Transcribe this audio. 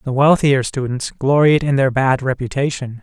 The wealthier students gloried in their bad reputation.